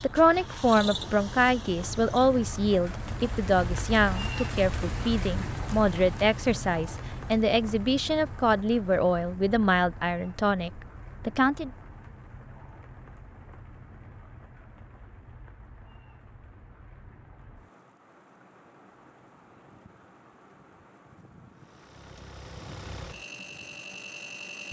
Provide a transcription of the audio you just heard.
The chronic form of bronchitis will always yield, if the dog is young, to careful feeding, moderate exercise, and the exhibition of cod liver oil with a mild iron tonic. The county